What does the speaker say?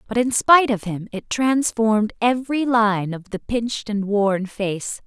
But in spite of him, it transformed every line of the pinched and worn face.